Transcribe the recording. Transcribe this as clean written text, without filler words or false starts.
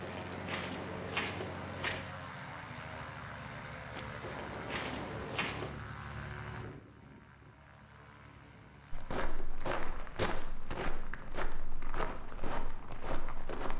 (no speech)